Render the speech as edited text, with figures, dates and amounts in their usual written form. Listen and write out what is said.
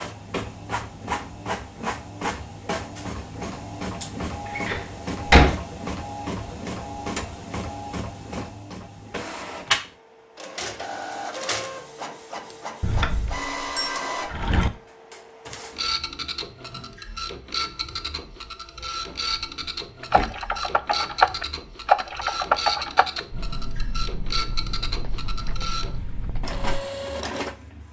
(no speech)